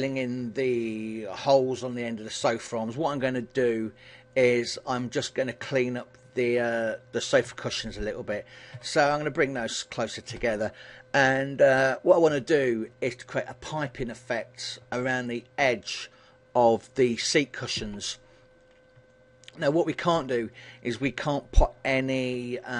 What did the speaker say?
in the holes on the end of the sofa arms, what I'm going to do is I'm just going to clean up the sofa cushions a little bit. So I'm going to bring those closer together, and what I want to do is to create a piping effect around the edge of the seat cushions. Now what we can't do is we can't put any